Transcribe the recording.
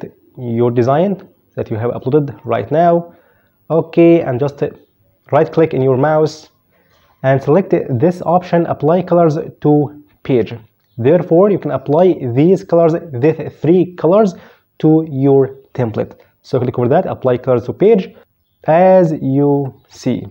your design that you have uploaded right now. Okay, and just right click in your mouse and select this option, apply colors to page. Therefore you can apply these colors, these 3 colors, to your template. So click over that, apply colors to page. As you see,